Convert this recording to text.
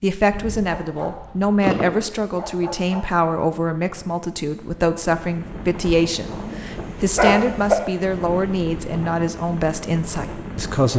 The effect was inevitable. No man ever struggled to retain power over a mixed multitude without suffering vitiation. His standard must be their lower needs and not his own best insight. His cousin